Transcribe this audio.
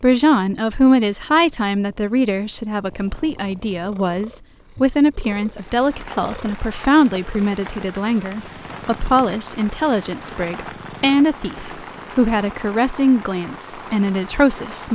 Berjean, of whom it is high time that the reader should have a complete idea, was, with an appearance of delicate health and a profoundly premeditated languor, a polished, intelligent sprig, and a thief, who had a caressing glance and an atrocious smile.